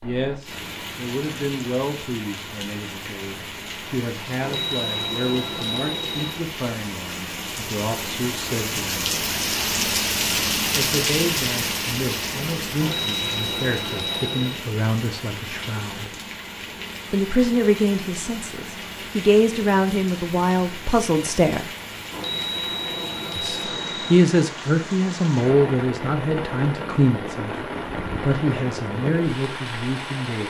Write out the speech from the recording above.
Yes, it would have been well pleased for Naval to have had a flag wherewith to march into the firing line, as their officers said to them. The brigade march lived almost weekly in the character thickened around us like a shroud. When the prisoner regained his senses, he gazed around him with a wild, puzzled stare. He is as earthy as a mole that has not had time to clean itself, but he has a merry look of youth and gaiety.